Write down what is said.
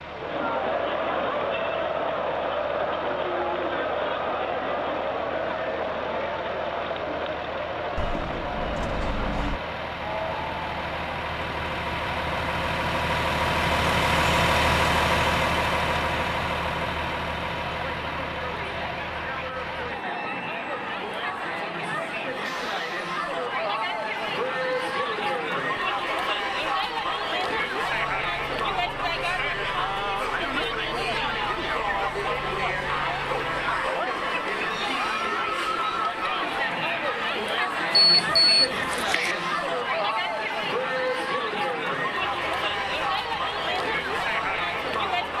(no speech)